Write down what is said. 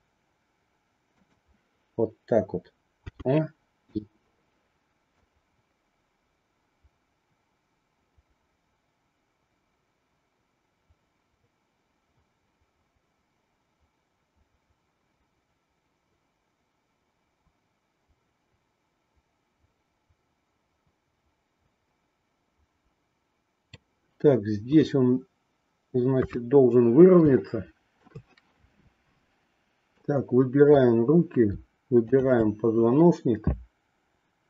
Вот так вот. Так, здесь он, значит, должен выровняться. Так, выбираем руки, выбираем позвоночник.